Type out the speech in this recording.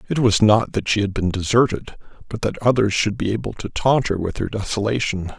It was not that she had been deserted, but that others should be able to taunt her with her desolation.